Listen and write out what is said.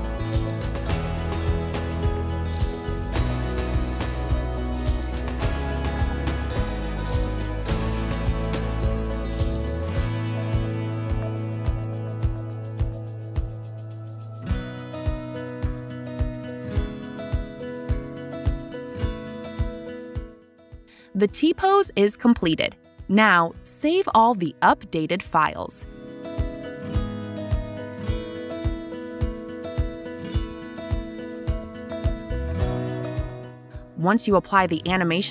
The T-pose is completed. Now, save all the updated files. Once you apply the animation